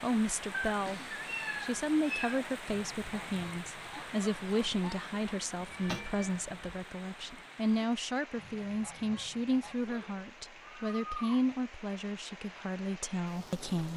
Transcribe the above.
Oh, Mr. Bell. She suddenly covered her face with her hands, as if wishing to hide herself from the presence of the recollection. And now sharper feelings came shooting through her heart, whether pain or pleasure she could hardly tell. I can.